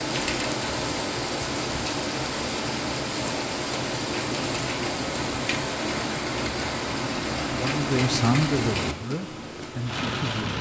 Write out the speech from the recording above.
One goes under the river and people will